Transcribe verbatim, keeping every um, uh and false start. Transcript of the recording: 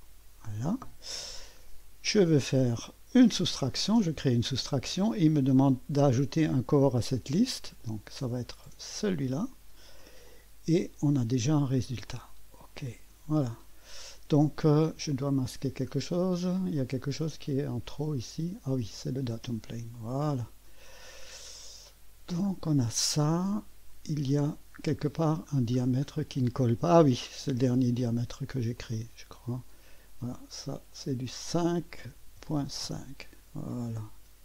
Voilà. Je veux faire une soustraction, je crée une soustraction, et il me demande d'ajouter un corps à cette liste, donc ça va être celui-là, et on a déjà un résultat. Ok, voilà. Donc euh, je dois masquer quelque chose, il y a quelque chose qui est en trop ici, ah oui, c'est le datum plane, voilà. Donc on a ça, il y a quelque part un diamètre qui ne colle pas, ah oui, c'est le dernier diamètre que j'ai créé, je crois. Voilà, ça c'est du cinq point cinq, voilà.